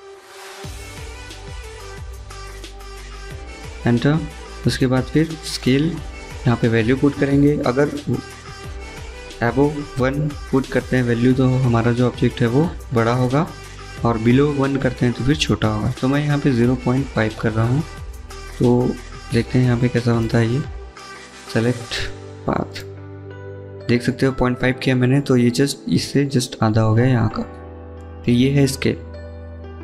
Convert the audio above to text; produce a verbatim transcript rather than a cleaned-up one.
Enter. उसके बाद फिर स्केल यहाँ पे वैल्यू पुट करेंगे। अगर एबो वन पुट करते हैं वैल्यू तो हमारा जो ऑब्जेक्ट है वो बड़ा होगा, और बिलो वन करते हैं तो फिर छोटा होगा। तो मैं यहाँ पे ज़ीरो पॉइंट फाइव कर रहा हूँ। तो देखते हैं यहाँ पे कैसा बनता है ये। सेलेक्ट पाथ, देख सकते हो पॉइंट फाइव किया मैंने, तो ये जस्ट इससे जस्ट आधा हो गया यहाँ का। तो ये है स्केल।